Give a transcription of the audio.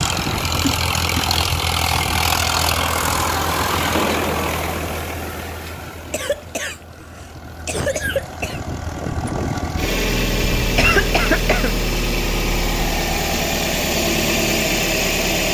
(no speech)